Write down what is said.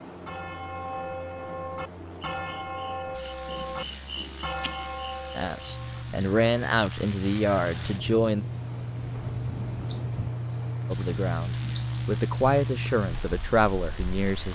Yes, and ran out into the yard to join to the ground, with the quiet assurance of a traveler who nears his